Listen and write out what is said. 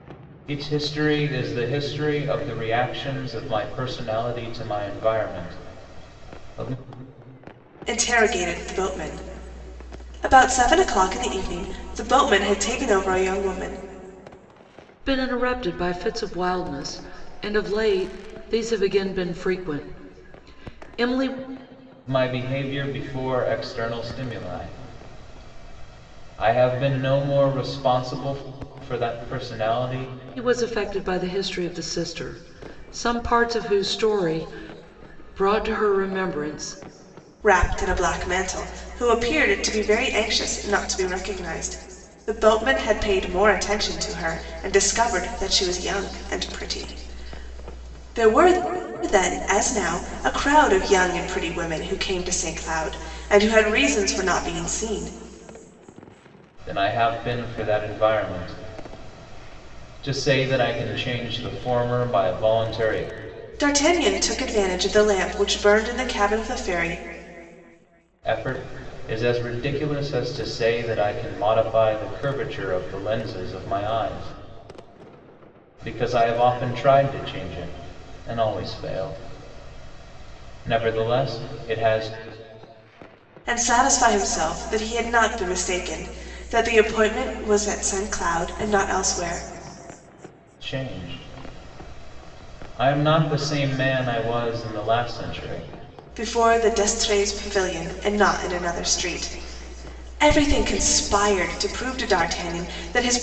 Each history is the history of the reactions of my personality to my environment. Interrogated the boatman. About 7 o'clock in the evening, the boatman had taken over a young woman. Been interrupted by fits of wildness, and of late, these have again been frequent. Emily... My behavior before external stimuli. I have been no more responsible for that personality. He was affected by the history of the sister, some parts of whose story brought to her remembrance. Wrapped in a black mantle, who appeared to be very anxious not to be recognized. The boatman had paid more attention to her and discovered that she was young and pretty. There were then, as now, a crowd of young and pretty women who came to St. Cloud, and who had reasons for not being seen. Then I have been for that environment. To say that I can change the former by a voluntary... D'Artagnan took advantage of the lamp which burned in the cabin of the ferry. Effort is as ridiculous as to say that I can modify the curvature of the lenses of my eyes, because I have often tried to change it, and always failed. Nevertheless, it has... And satisfy himself that he had not been mistaken, that the appointment was at St. Cloud and not elsewhere. Changed. I am not the same man I was in the last century. Before the D'Estrées pavilion, and not in another street. Everything conspired to prove to D'Artagnan that his